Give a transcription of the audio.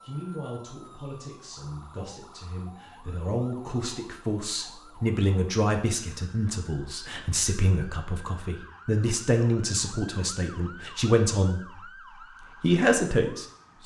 He meanwhile talked politics and gossiped to him with her old caustic force, nibbling a dry biscuit at intervals and sipping a cup of coffee. Then, disdaining to support her statement, she went on. He hesitates,